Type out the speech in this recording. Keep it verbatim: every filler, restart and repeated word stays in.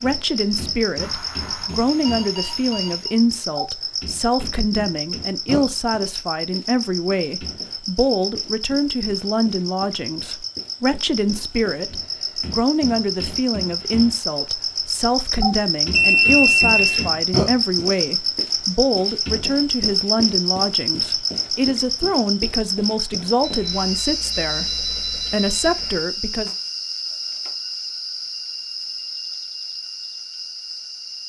Wretched in spirit, groaning under the feeling of insult, self-condemning, and ill-satisfied in every way, Bold returned to his London lodgings. Wretched in spirit, groaning under the feeling of insult, self-condemning, and ill-satisfied in every way, Bold returned to his London lodgings. It is a throne because the most exalted one sits there, and a scepter because